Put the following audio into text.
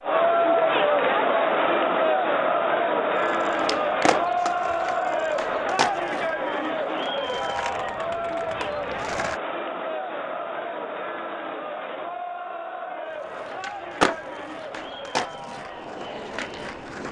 (no speech)